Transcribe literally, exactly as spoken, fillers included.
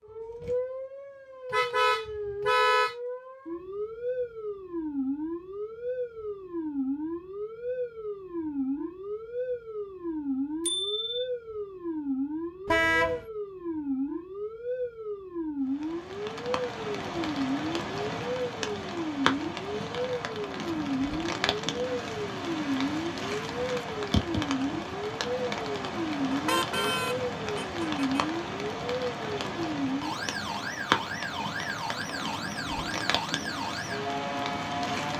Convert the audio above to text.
(no speech)